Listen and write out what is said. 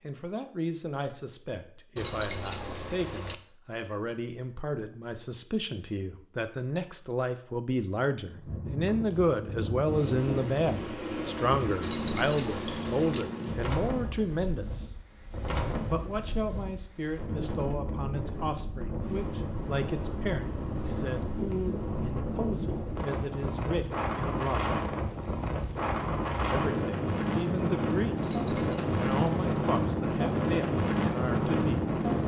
And for that reason I suspect, if I am not mistaken, I have already imparted my suspicion to you, that the next life will be larger, and in the good as well as in the bad, stronger, wilder, bolder, and more tremendous. But what shall my spirit bestow upon its offspring, which, like its parent, is as cool and cozy as it is rich in love? Everything, even the griefs, and all my thoughts that have been and are to be,